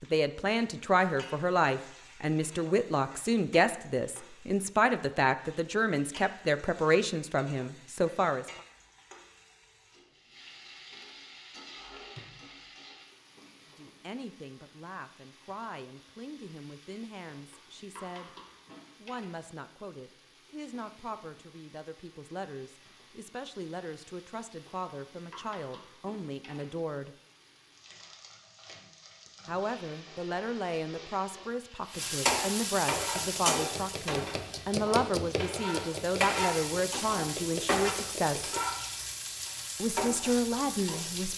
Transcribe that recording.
They had planned to try her for her life, and Mr. Whitlock soon guessed this, in spite of the fact that the Germans kept their preparations from him so far as possible. Do anything but laugh and cry and cling to him with thin hands, she said. One must not quote it. It is not proper to read other people's letters, especially letters to a trusted father from a child only and adored. However, the letter lay in the prosperous pocketbook in the breast of the father's frockcoat, and the lover was received as though that letter were a charm to ensure success. "With Mr. Aladdin," whispered